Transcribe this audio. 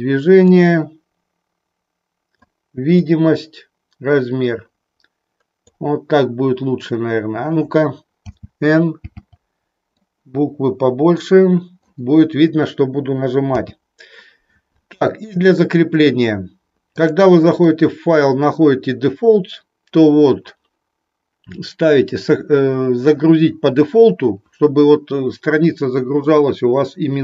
Движение, видимость, размер. Вот так будет лучше, наверное. А ну-ка, N, буквы побольше, будет видно, что буду нажимать. Так, и для закрепления. Когда вы заходите в файл, находите Defaults, то вот ставите загрузить по дефолту, чтобы вот страница загружалась у вас именно